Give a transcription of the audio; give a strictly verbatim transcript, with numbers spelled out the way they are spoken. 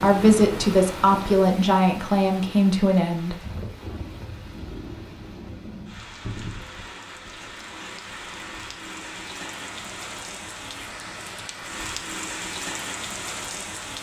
Our visit to this opulent giant clam came to an end.